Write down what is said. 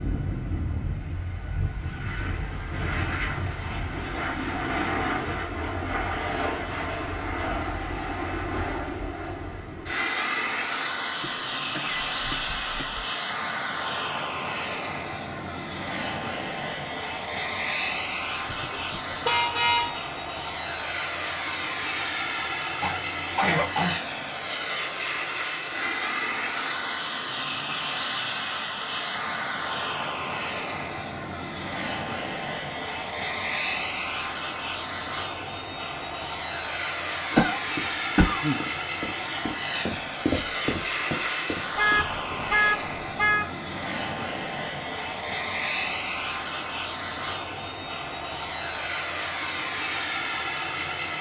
(no speech)